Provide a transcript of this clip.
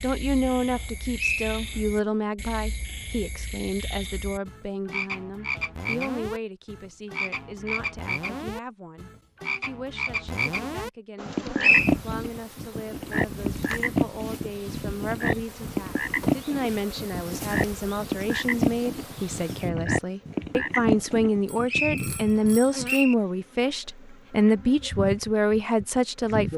"Don't you know enough to keep still, you little magpie?" he exclaimed as the door banged behind them. The only way to keep a secret is not to act like you have one. He wished that she could be back again long enough to live one of those beautiful old days from Reveille to Taft. "Didn't I mention I was having some alterations made?" he said carelessly. "Grapevine swing in the orchard, and the mill stream where we fished, and the beech woods where we had such delightful